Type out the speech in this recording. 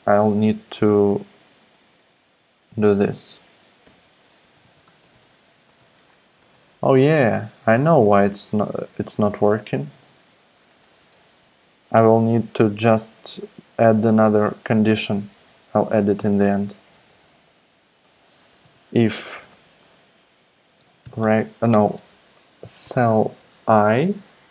I'll need to do this. Oh yeah, I know why it's not working. I will need to just add another condition. I'll add it in the end. If cell I